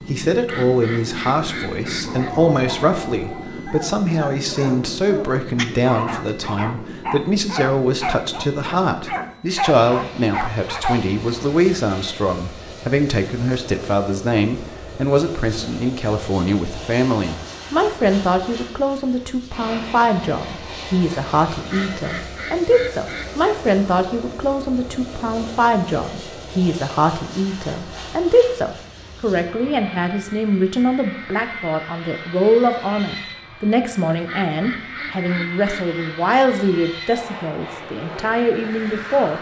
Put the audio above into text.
He said it all in his harsh voice and almost roughly, but somehow he seemed so broken down for the time that Mrs. Errol was touched to the heart. This child, now perhaps 20, was Louise Armstrong, having taken her stepfather's name, and was at present in California with the family. My friend thought he would close on the 2-pound fried jar. He is a hearty eater, and did so. My friend thought he would close on the 2-pound fried jar. He is a hearty eater, and did so correctly, and had his name written on the blackboard on the roll of honor. The next morning Anne, having wrestled wildly with decimals the entire evening before,